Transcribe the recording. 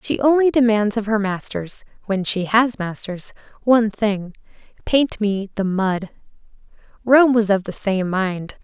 She only demands of her masters, when she has masters, one thing: paint me the mud. Rome was of the same mind.